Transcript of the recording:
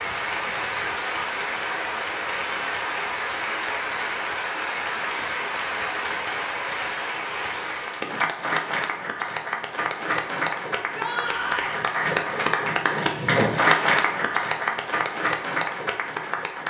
(no speech)